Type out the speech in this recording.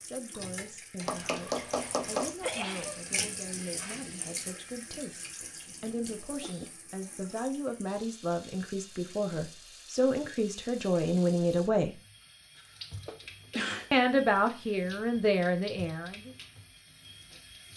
said Doris in her heart. I did not know that little Gary Maid Maddie had such good taste. And in proportion as the value of Maddie's love increased before her, so increased her joy in winning it away. And about here and there in the air.